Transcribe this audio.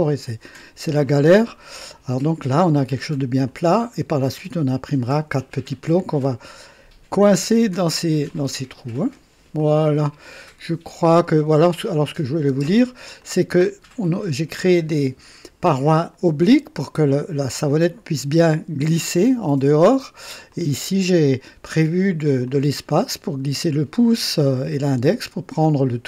Et c'est la galère. Alors donc là, on a quelque chose de bien plat, et par la suite, on imprimera 4 petits plombs qu'on va coincer dans ces trous. Hein. Voilà. Je crois que, voilà, alors ce que je voulais vous dire, c'est que j'ai créé des parois obliques pour que la savonnette puisse bien glisser en dehors. Et ici, j'ai prévu de l'espace pour glisser le pouce et l'index pour prendre le